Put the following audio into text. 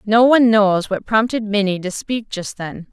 No one knows what prompted Minnie to speak just then.